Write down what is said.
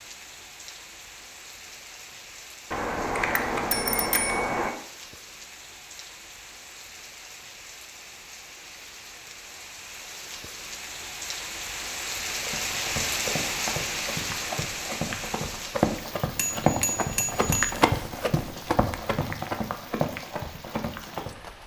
(no speech)